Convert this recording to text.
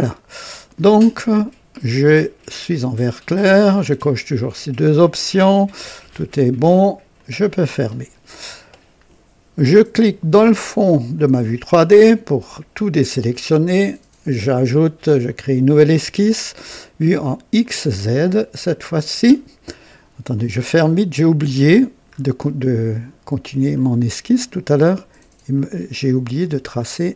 Donc, je suis en vert clair, je coche toujours ces deux options, tout est bon, je peux fermer. Je clique dans le fond de ma vue 3D pour tout désélectionner, je crée une nouvelle esquisse, vue en XZ cette fois-ci. Attendez, je ferme vite, j'ai oublié de continuer mon esquisse tout à l'heure, j'ai oublié de tracer